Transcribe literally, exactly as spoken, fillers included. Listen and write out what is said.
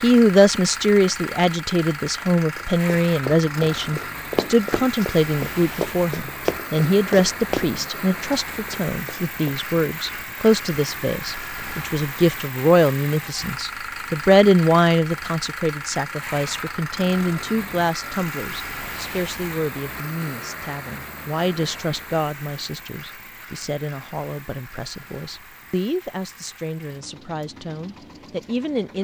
He who thus mysteriously agitated this home of penury and resignation stood contemplating the group before him. Then he addressed the priest in a trustful tone with these words. Close to this vase, which was a gift of royal munificence, the bread and wine of the consecrated sacrifice were contained in two glass tumblers, scarcely worthy of the meanest tavern. Why distrust God, my sisters? He said in a hollow but impressive voice. Believe? Asked the stranger in a surprised tone. That even an